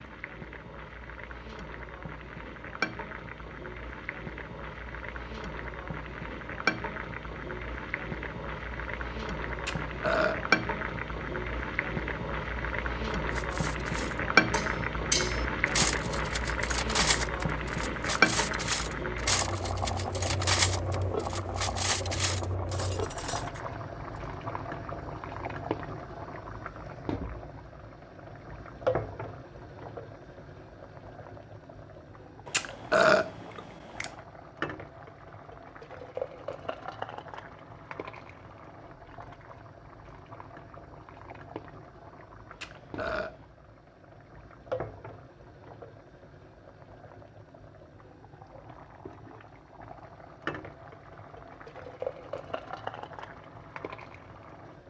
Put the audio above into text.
(no speech)